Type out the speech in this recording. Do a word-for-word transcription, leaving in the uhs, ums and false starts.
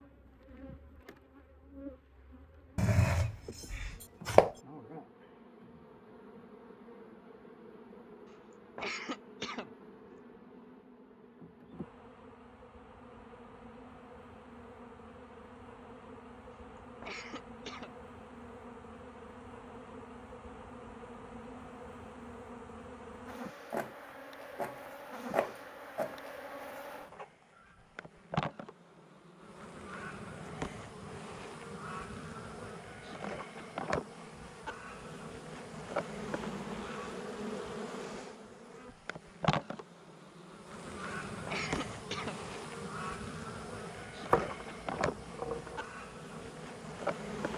(no speech)